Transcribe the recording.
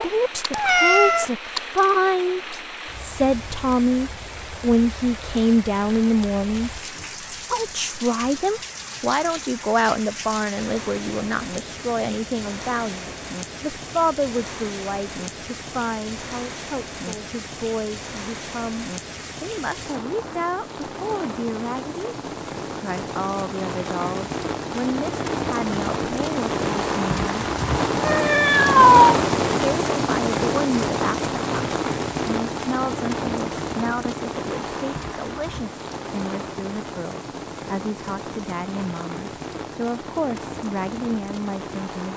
"Don't the clothes look fine?" said Tommy, when he came down in the morning. "I'll try them." "Why don't you go out in the barn and live where you will not destroy anything of value?" The father was delighted to find how helpful his boys had become. "They must have lived out before, dear Raggedy!" cried all the other dolls, when Mrs. Hadney out playing with them this morning. They lived by a door near the back of the house, and they smelled something which smelled as if it would taste delicious. Fingers flew her curls as he talked to Daddy and Mamma, so of course Raggedy Ann liked him for his